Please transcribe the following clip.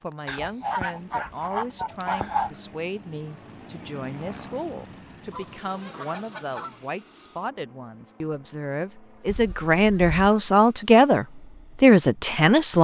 for my young friends are always trying to persuade me to join their school, to become one of the white-spotted ones. You observe, is a grander house altogether. There is a tennis